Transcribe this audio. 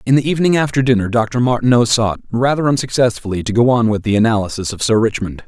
In the evening after dinner, Dr. Martineau sought, rather unsuccessfully, to go on with the analysis of Sir Richmond.